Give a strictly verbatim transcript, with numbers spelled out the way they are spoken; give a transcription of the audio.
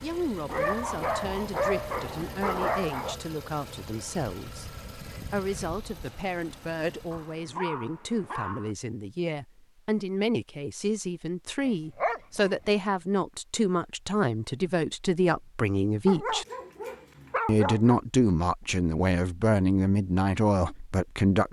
Young robins are turned adrift at an early age to look after themselves, a result of the parent bird always rearing two families in the year, and in many cases even three, so that they have not too much time to devote to the upbringing of each. He did not do much in the way of burning the midnight oil, but conducted